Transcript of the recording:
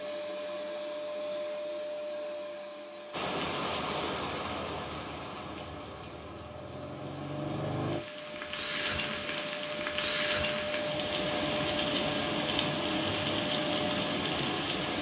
(no speech)